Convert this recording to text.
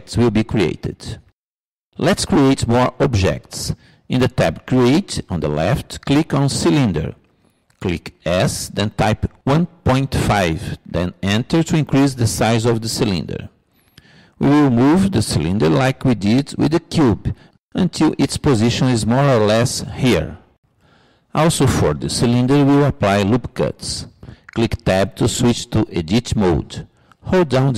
will be created. Let's create more objects. In the tab Create on the left, click on Cylinder. Click S, then type 1.5, then Enter to increase the size of the cylinder. We will move the cylinder like we did with the cube until its position is more or less here. Also for the cylinder, we will apply loop cuts. Click Tab to switch to Edit mode. Hold down